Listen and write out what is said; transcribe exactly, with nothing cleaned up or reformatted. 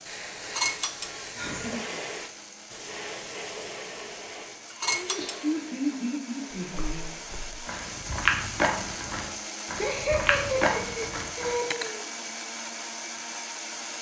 (no speech)